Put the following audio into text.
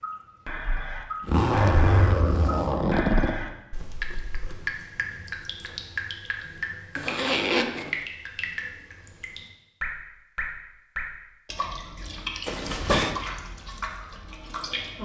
(no speech)